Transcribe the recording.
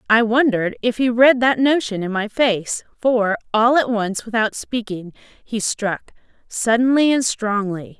I wondered if he read that notion in my face, for, all at once, without speaking, he struck, suddenly and strongly,